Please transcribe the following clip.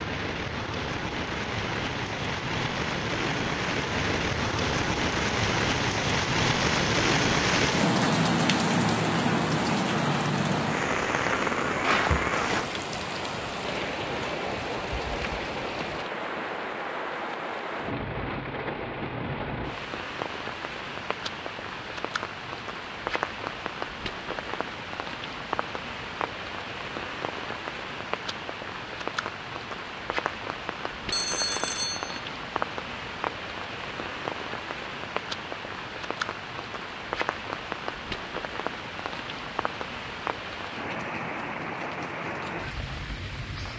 (no speech)